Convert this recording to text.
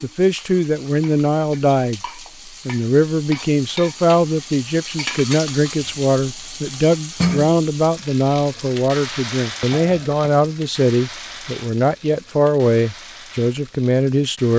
The fish, too, that were in the Nile died, and the river became so foul that the Egyptians could not drink its water, but dug round about the Nile for water to drink. When they had gone out of the city, but were not yet far away, Joseph commanded his steward,